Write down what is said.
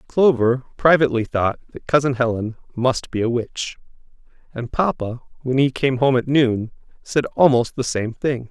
Clover privately thought that Cousin Helen must be a witch, and Papa, when he came home at noon, said almost the same thing.